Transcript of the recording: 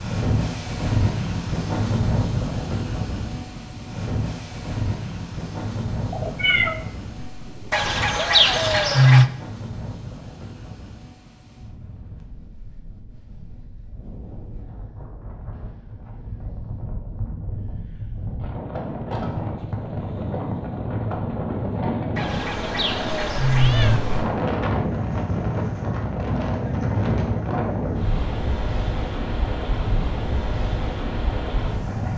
(no speech)